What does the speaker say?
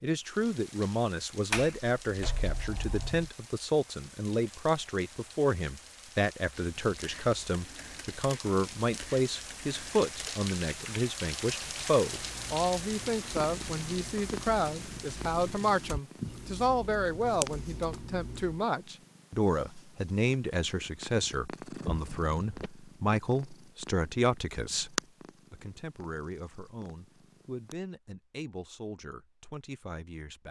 It is true that Romanus was led after his capture to the tent of the Sultan and laid prostrate before him, that after the Turkish custom, the conqueror might place his foot on the neck of his vanquished foe. All he thinks of when he sees a crowd is how to march 'em. 'Tis all very well when he don't tempt too much. Dora had named as her successor on the throne Michael Stratioticus, a contemporary of her own who had been an able soldier 25 years back.